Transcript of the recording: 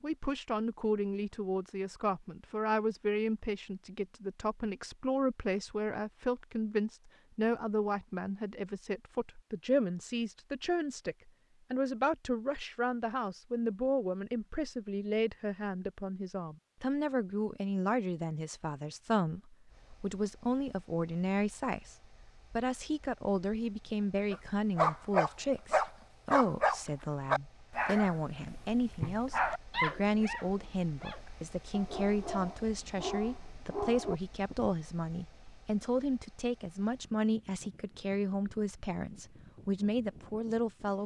We pushed on accordingly towards the escarpment, for I was very impatient to get to the top and explore a place where I felt convinced no other white man had ever set foot. The German seized the churn stick, and was about to rush round the house when the Boer woman impressively laid her hand upon his arm. Tom never grew any larger than his father's thumb, which was only of ordinary size, but as he got older he became very cunning and full of tricks. "Oh," said the lad, "then I won't have anything else. The granny's old hen book." As the king carried Tom to his treasury, the place where he kept all his money, and told him to take as much money as he could carry home to his parents, which made the poor little fellow